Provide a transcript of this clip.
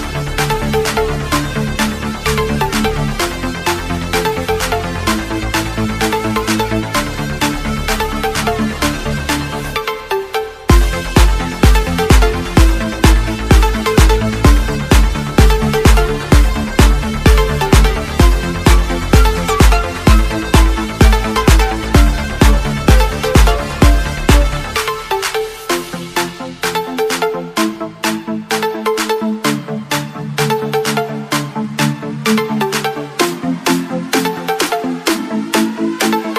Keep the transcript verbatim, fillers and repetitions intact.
(no speech)